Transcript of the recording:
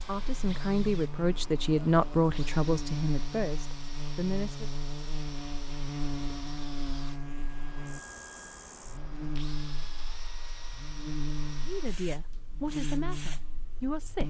After some kindly reproach that she had not brought her troubles to him at first, the minister... Rita, dear, what is the matter? You are sick.